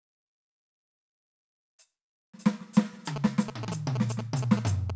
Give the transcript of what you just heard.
(no speech)